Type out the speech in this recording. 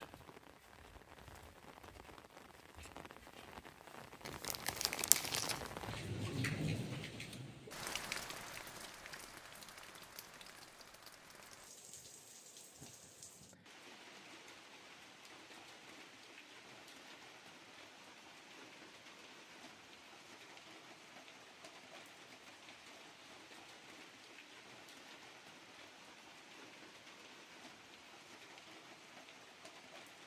(no speech)